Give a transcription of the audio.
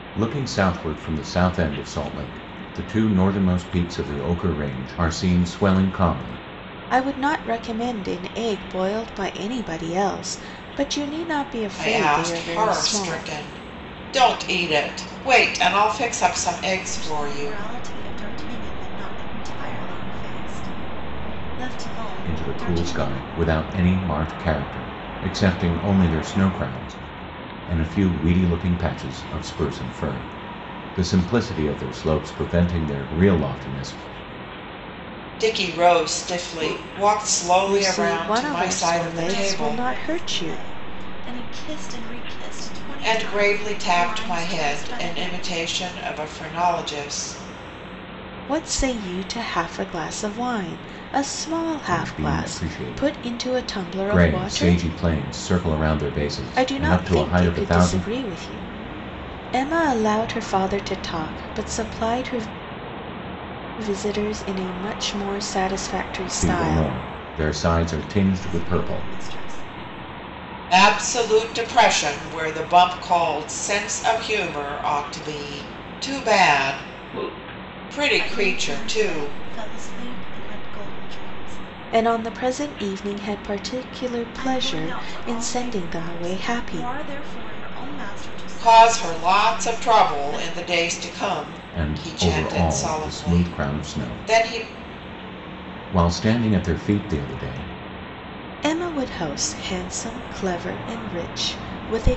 Looking southward from the south end of Salt Lake, the two northernmost peaks of the Oquirrh Range are seen swelling calmly. I would not recommend an egg boiled by anybody else, but you need not be afraid they are very small. Horror-stricken. Don't eat it. Wait, and I'll fix up some eggs for you. Into the cool sky without any marked character, excepting only their snow crowns and a few weedy-looking patches of spruce and fir, the simplicity of their slopes preventing their real loftiness. Dickie rose stiffly, walked slowly around to my side of the table, will not hurt you. And he kissed and re-kissed 20 and gravely tapped my head in imitation of a phrenologist. What say you to half a glass of wine? A small half glass, put into a tumbler of water? Gray, sagey plains circle around their bases, I do not think you could disagree with you. Emma allowed her father to talk, but supplied her visitors in a much more satisfactory style. Their sides are tinged with purple. Absolute depression, where the bump called sense of humor ought to be. Too bad. Pretty creature, too. And on the present evening had particular pleasure in sending them away happy. Cause her lots of trouble in the days to come, and he chanted solemnly. The smooth crown of snow. Then he... While standing at their feet the other day, Emma Woodhouse, handsome, clever, and rich, with a